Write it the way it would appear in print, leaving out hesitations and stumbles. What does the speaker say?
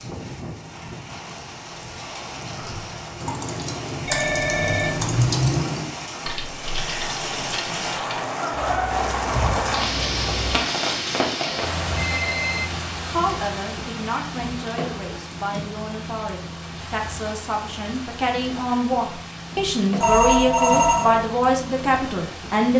However, he did not win during the race by his own authority. Texas sufficient for carrying on war. Nations were re-echoed by the voice of the Capitol, and